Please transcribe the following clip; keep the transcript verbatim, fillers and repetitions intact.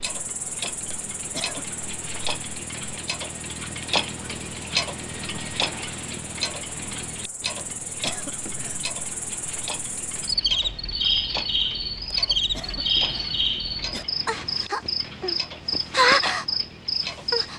(no speech)